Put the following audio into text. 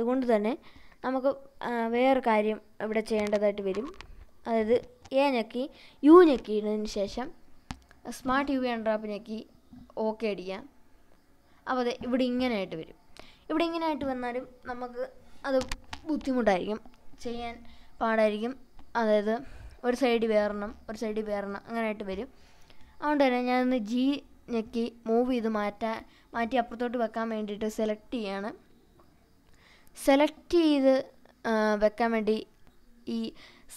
അതുകൊണ്ട് തന്നെ നമുക്ക് വേറൊരു കാര്യം ഇവിടെ ചെയ്യേണ്ടതായിട്ട് വരും. അതായത് എ ഞെക്കി യു ഞെക്കിയതിന് ശേഷം സ്മാർട്ട് UV അൺറാപ്പ് ഞെക്കി ഓക്കെ അടിക്കാം. അപ്പോൾ അത് ഇവിടെ ഇങ്ങനെയായിട്ട് വരും. ഇവിടെ ഇങ്ങനെയായിട്ട് വന്നാലും നമുക്ക് അത് ബുദ്ധിമുട്ടായിരിക്കും, ചെയ്യാൻ പാടായിരിക്കും. അതായത് ഒരു സൈഡിൽ വേറണം അങ്ങനെയായിട്ട് വരും. അതുകൊണ്ട് തന്നെ ഞാനൊന്ന് G ഞെക്കി മൂവ് ചെയ്ത് മാറ്റി അപ്പുറത്തോട്ട് വെക്കാൻ വേണ്ടിയിട്ട് സെലക്ട് ചെയ്യാണ്. സെലക്ട് ചെയ്ത് വെക്കാൻ വേണ്ടി ഈ